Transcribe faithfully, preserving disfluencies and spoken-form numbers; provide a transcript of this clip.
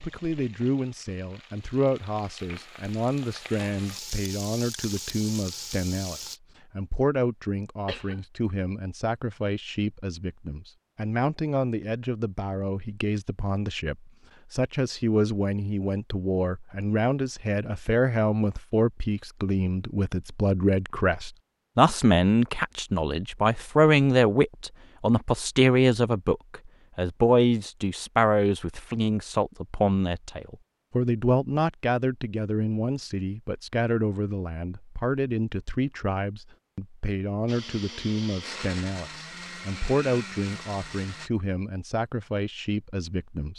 Quickly they drew in sail, and threw out hawsers, and on the strand paid honour to the tomb of Sthenelus, and poured out drink offerings to him, and sacrificed sheep as victims. And mounting on the edge of the barrow, he gazed upon the ship, such as he was when he went to war, and round his head a fair helm with four peaks gleamed with its blood-red crest. Thus men catch knowledge by throwing their wit on the posteriors of a book, as boys do sparrows with flinging salt upon their tail. For they dwelt not gathered together in one city, but scattered over the land, parted into three tribes, and paid honour to the tomb of Sthenelus, and poured out drink offerings to him, and sacrificed sheep as victims.